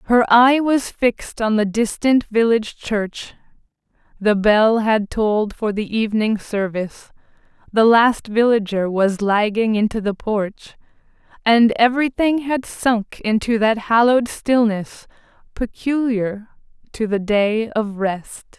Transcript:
Her eye was fixed on the distant village church. The bell had tolled for the evening service. The last villager was lagging into the porch, and everything had sunk into that hallowed stillness peculiar to the day of rest.